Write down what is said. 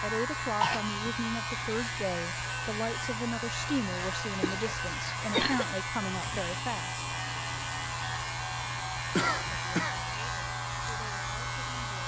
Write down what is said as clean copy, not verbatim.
At 8 o'clock on the evening of the third day, the lights of another steamer were seen in the distance, and apparently coming up very fast.